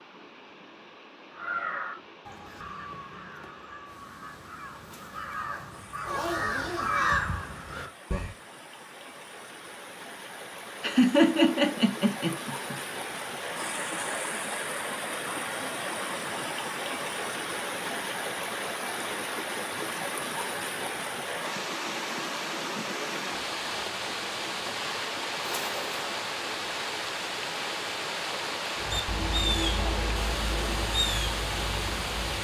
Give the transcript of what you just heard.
(no speech)